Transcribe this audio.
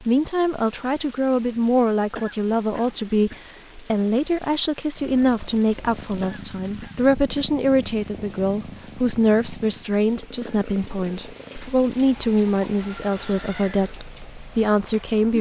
Meantime, I'll try to grow a bit more like what your lover ought to be, and later I shall kiss you enough to make up for lost time." The repetition irritated the girl, whose nerves were strained to snapping point. "You won't need to remind Mrs. Ellsworth of her debt," the answer came